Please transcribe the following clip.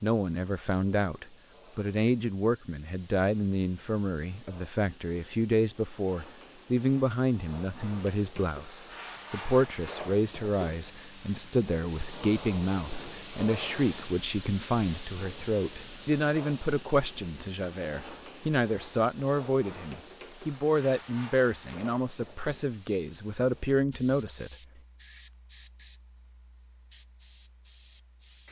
No one ever found out, but an aged workman had died in the infirmary of the factory a few days before, leaving behind him nothing but his blouse. The portress raised her eyes and stood there with gaping mouth and a shriek which she confined to her throat. He did not even put a question to Javert. He neither sought nor avoided him. He bore that embarrassing and almost oppressive gaze without appearing to notice it.